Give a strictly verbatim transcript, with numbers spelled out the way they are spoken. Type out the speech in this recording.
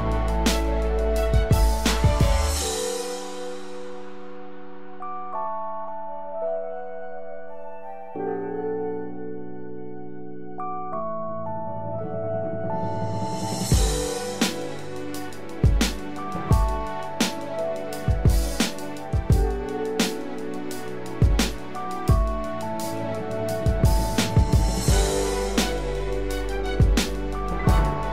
(no speech)